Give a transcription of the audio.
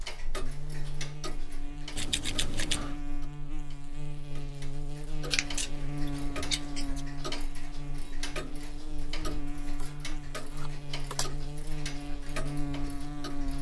(no speech)